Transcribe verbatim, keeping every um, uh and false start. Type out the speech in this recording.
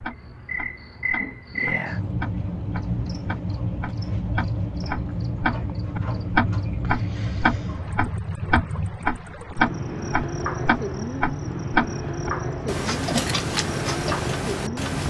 Yeah.